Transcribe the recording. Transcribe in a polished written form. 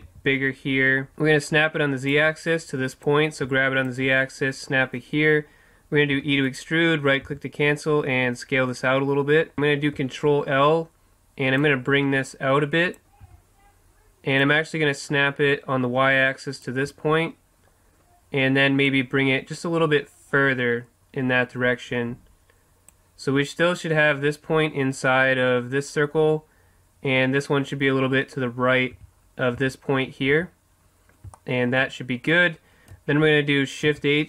bigger here. We're going to snap it on the Z-axis to this point, so grab it on the Z-axis, snap it here. We're going to do E to extrude, right click to cancel, and scale this out a little bit. I'm going to do Control L, and I'm going to bring this out a bit. And I'm actually going to snap it on the Y-axis to this point, and then maybe bring it just a little bit further in that direction. So we still should have this point inside of this circle, and this one should be a little bit to the right of this point here, and that should be good. Then we're going to do Shift H